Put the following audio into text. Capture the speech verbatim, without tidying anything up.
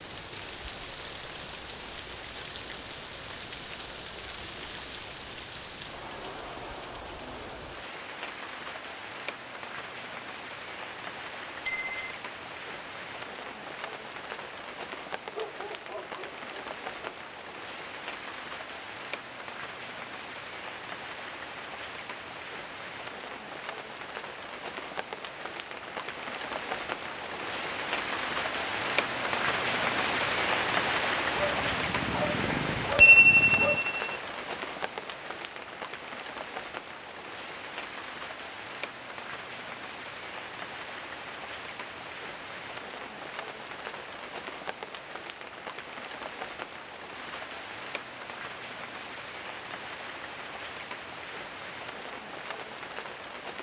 (no speech)